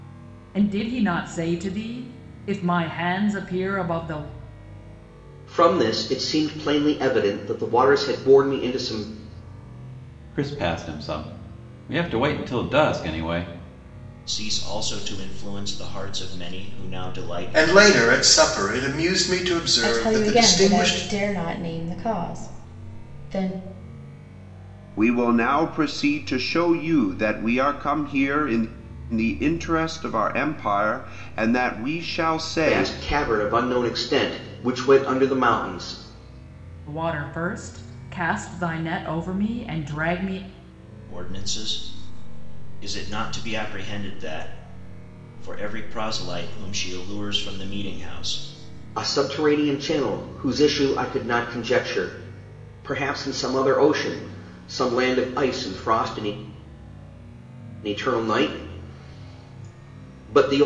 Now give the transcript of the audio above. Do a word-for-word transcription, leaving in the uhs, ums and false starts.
And did he not say to thee, If my hands appear above the... From this, it seemed plainly evident that the waters had borne me into some... Chris passed him some. We have to wait until dusk, anyway. Cease also to influence the hearts of many who now delight... And later, at supper, it amused me to observe that the again, distinguished... I dare not name the cause. Then... We will now proceed to show you that we are come here in... in the interest of our empire, and that we shall say... Vast cavern of unknown extent, which went under the mountains. Water first, cast thy net over me, and drag me... Ordinances? Is it not to be apprehended that, for every proselyte whom she allures from the meeting house... A subterranean channel, whose issue I could not conjecture, perhaps in some other ocean, some land of ice and frost and e- an eternal night? But the